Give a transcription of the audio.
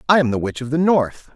I am the Witch of the North.